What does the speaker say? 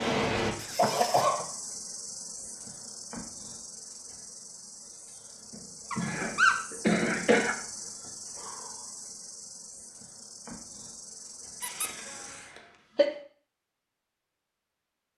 (no speech)